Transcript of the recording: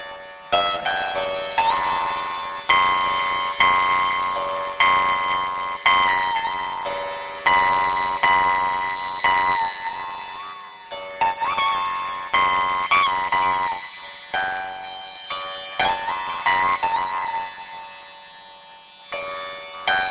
(no speech)